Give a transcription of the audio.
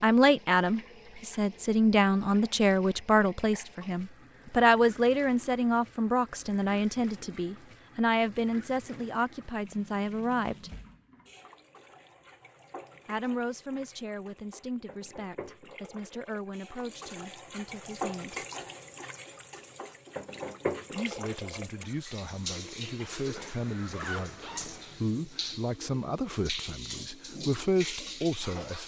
"I'm late, Adam," he said, sitting down on the chair which Bartle placed for him, "but I was later in setting off from Broxton than I intended to be, and I have been incessantly occupied since I have arrived." Adam rose from his chair with instinctive respect as Mr. Irwin approached him and took his hand. These letters introduced our humbug into the first families of Runt, who, like some other first families, were first also as